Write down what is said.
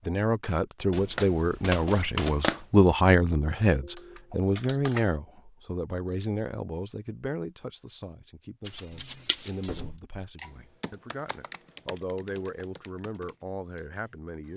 The narrow cut through which they were now rushing was a little higher than their heads, and was very narrow, so that by raising their elbows they could barely touch the sides and keep themselves in the middle of the passageway. They had forgotten it, although they were able to remember all that had happened many years